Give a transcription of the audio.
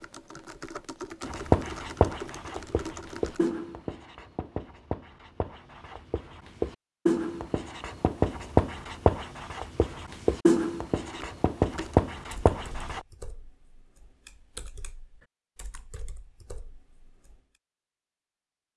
(no speech)